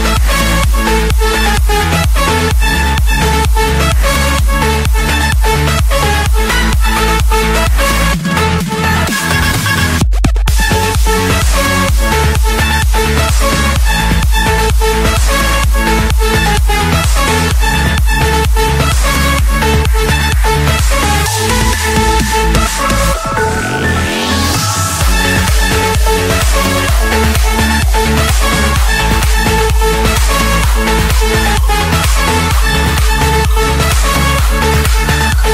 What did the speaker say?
(no speech)